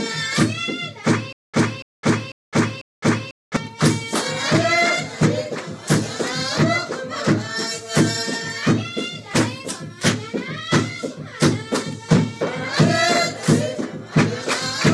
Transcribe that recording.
(no speech)